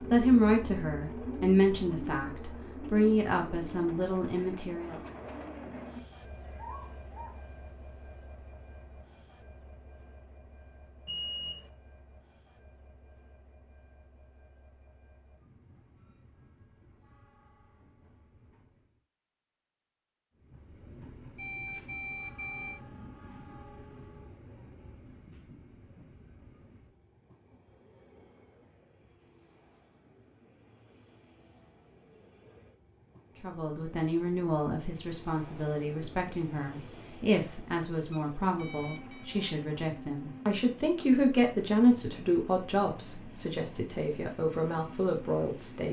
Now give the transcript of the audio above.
Let him write to her, and mention the fact, bringing it up as some little immaterial. Troubled with any renewal of his responsibility respecting her, if, as was more probable, she should reject him. "I should think you could get the janitor to do odd jobs," suggested Tavia over a mouthful of broiled steak.